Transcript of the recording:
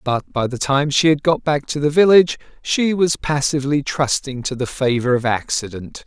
But by the time she had got back to the village, she was passively trusting to the favour of accident.